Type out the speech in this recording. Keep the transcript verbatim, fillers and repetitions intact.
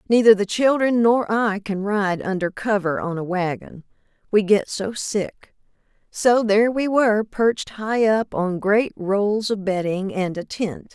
Neither the children nor I can ride under cover on a wagon. We get so sick. So there we were, perched high up on great rolls of bedding and a tent.